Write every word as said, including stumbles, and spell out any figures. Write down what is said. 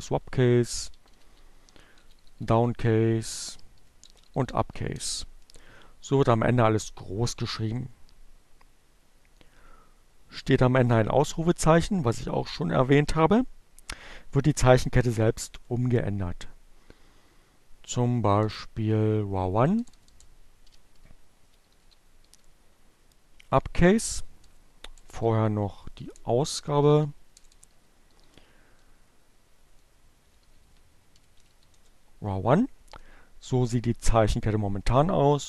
Swap Case, Down Case und Up Case. So wird am Ende alles groß geschrieben. Steht am Ende ein Ausrufezeichen, was ich auch schon erwähnt habe, wird die Zeichenkette selbst umgeändert. Zum Beispiel var eins, Upcase, vorher noch die Ausgabe, var eins. So sieht die Zeichenkette momentan aus.